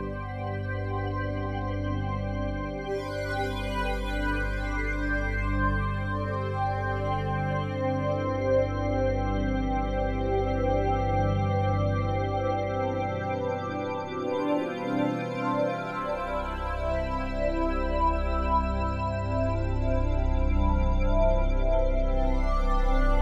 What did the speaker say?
(no speech)